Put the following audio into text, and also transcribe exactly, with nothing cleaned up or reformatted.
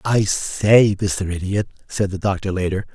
"I say, Mister Idiot," said the doctor later,